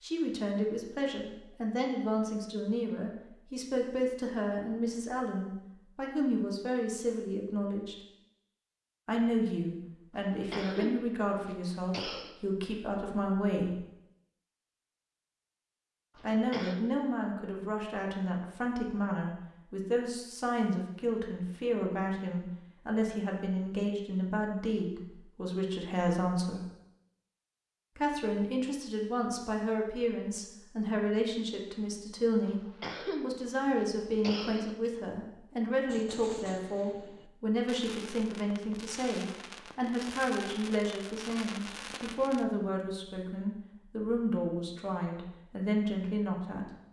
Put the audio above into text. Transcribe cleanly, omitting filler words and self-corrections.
She returned it with pleasure, and then advancing still nearer, he spoke both to her and Mrs. Allen, by whom he was very civilly acknowledged. "I know you, and if you have any regard for yourself, you'll keep out of my way. I know that no man could have rushed out in that frantic manner, with those signs of guilt and fear about him, unless he had been engaged in a bad deed," was Richard Hare's answer. Catherine, interested at once by her appearance and her relationship to Mr. Tilney, was desirous of being acquainted with her, and readily talked therefore, whenever she could think of anything to say, and had courage and leisure for saying. Before another word was spoken, the room door was tried, and then gently knocked at.